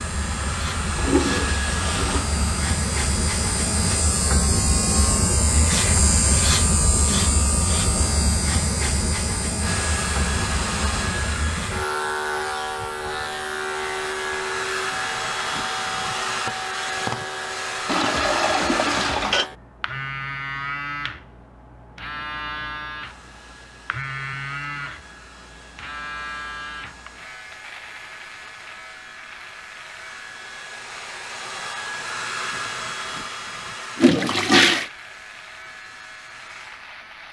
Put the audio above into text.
(no speech)